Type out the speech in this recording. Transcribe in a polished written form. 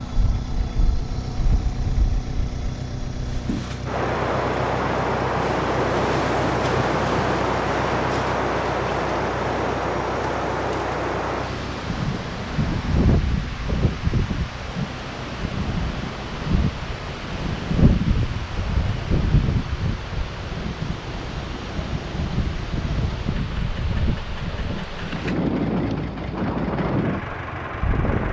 (no speech)